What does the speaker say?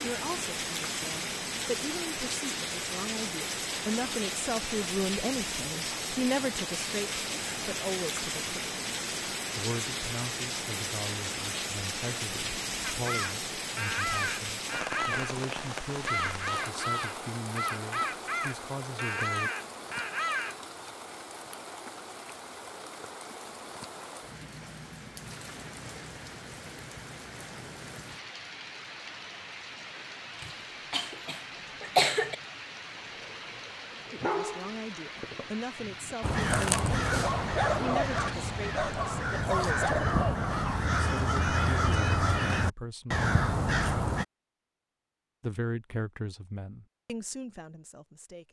There are also times, though, that even in pursuit of his wrong idea, enough in itself to have ruined anything, he never took a straight path, but always took a crooked. The word that pronounces for the value of virtue and integrity, tolerance, and compassion. The resolution appealed to him at the sight of human misery, whose causes were buried. Enough in itself to have he never took a straight path, but always took a personal. The varied characters of men. King soon found himself mistaken.